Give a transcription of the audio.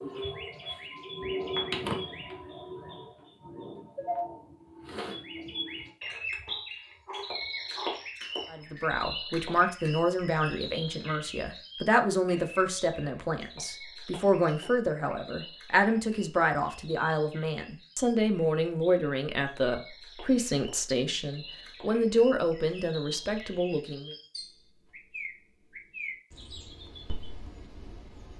The brow, which marked the northern boundary of ancient Mercia. But that was only the first step in their plans. Before going further, however, Adam took his bride off to the Isle of Man. Sunday morning, loitering at the precinct station, when the door opened and a respectable-looking